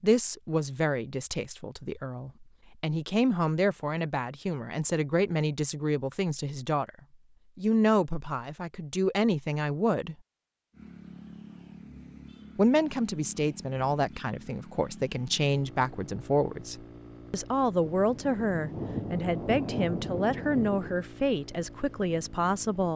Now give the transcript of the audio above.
This was very distasteful to the Earl, and he came home therefore in a bad humour, and said a great many disagreeable things to his daughter. "You know, papa, if I could do anything I would." When men come to be statesmen and all that kind of thing, of course they can change backwards and forwards. It was all the world to her, and had begged him to let her know her fate as quickly as possible.